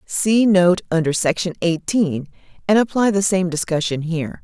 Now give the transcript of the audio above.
See note under Section 18 and apply the same discussion here.